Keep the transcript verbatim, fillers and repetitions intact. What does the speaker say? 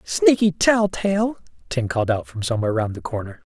"Sneaky telltale," Ting called out from somewhere around the corner.